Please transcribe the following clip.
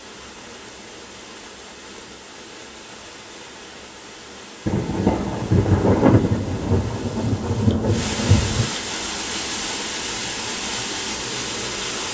(no speech)